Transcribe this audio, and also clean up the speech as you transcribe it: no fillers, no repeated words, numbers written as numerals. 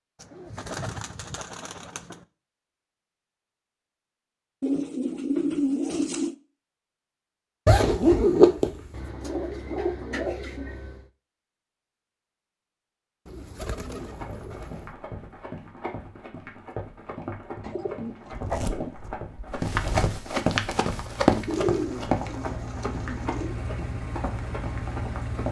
(no speech)